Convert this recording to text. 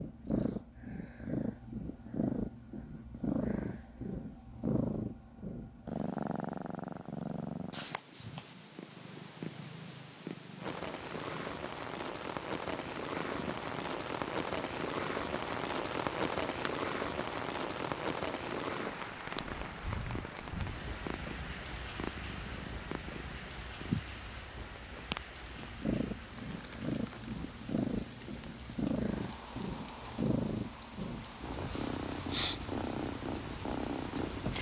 (no speech)